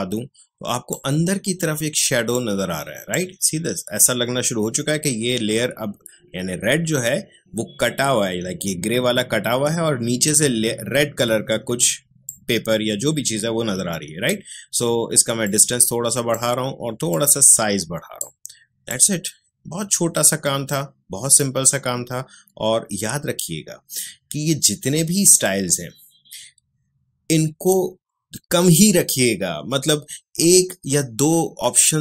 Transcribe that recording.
दूं तो आपको अंदर की तरफ एक शेडो नजर आ रहा है, राइट। सीधा ऐसा लगना शुरू हो चुका है कि ये लेयर अब यानी रेड जो है वो कटा हुआ है, लाइक ये ग्रे वाला कटा हुआ है और नीचे से रेड कलर का कुछ पेपर या जो भी चीज़ है वो नजर आ रही है, राइट। सो इसका मैं डिस्टेंस थोड़ा सा बढ़ा रहा हूँ और थोड़ा सा साइज बढ़ा रहा हूँ। That's it. बहुत छोटा सा काम था, बहुत सिंपल सा काम था। और याद रखिएगा कि ये जितने भी स्टाइल्स हैं इनको कम ही रखिएगा, मतलब 1 या 2 ऑप्शन